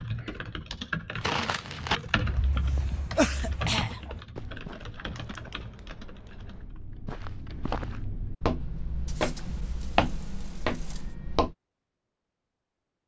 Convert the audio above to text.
(no speech)